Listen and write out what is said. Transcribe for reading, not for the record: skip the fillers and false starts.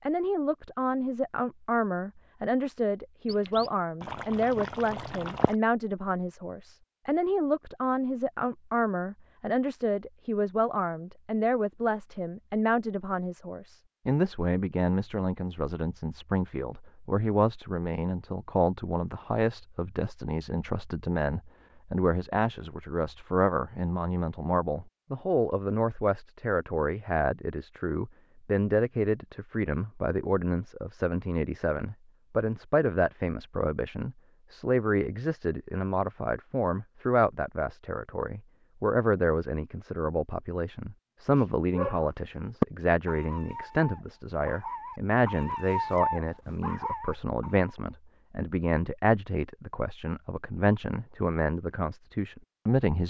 And then he looked on his armor, and understood he was well armed, and therewith blessed him, and mounted upon his horse. And then he looked on his armor, and understood he was well armed, and therewith blessed him, and mounted upon his horse. In this way began Mr. Lincoln's residence in Springfield, where he was to remain until called to one of the highest of destinies entrusted to men, and where his ashes were to rest forever in monumental marble. The whole of the Northwest Territory had, it is true, been dedicated to freedom by the Ordinance of 1787, but in spite of that famous prohibition, slavery existed in a modified form throughout that vast territory, wherever there was any considerable population. Some of the leading politicians, exaggerating the extent of this desire, imagined they saw in it a means of personal advancement, and began to agitate the question of a convention to amend the Constitution. Submitting his